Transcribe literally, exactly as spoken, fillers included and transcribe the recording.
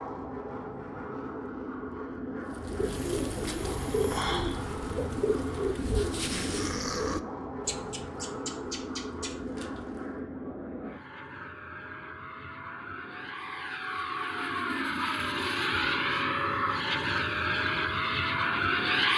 (no speech)